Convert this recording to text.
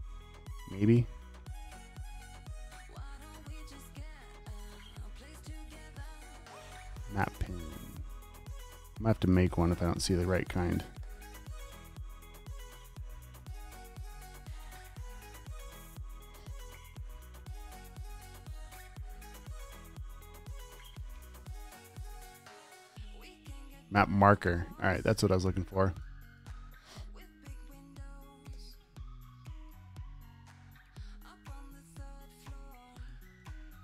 Maybe. Map pin. I might have to make one if I don't see the right kind. Map marker. All right, that's what I was looking for.